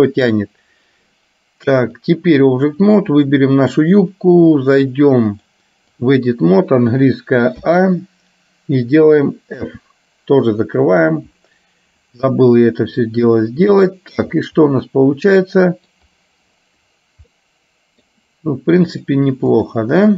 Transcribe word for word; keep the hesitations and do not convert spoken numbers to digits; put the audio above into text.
тянет. Так, теперь Object Mode. Выберем нашу юбку. Зайдем в Edit Mode. Английская А. И делаем F. Тоже закрываем. Забыл я это все дело сделать. Так, и что у нас получается? Ну, в принципе, неплохо, да?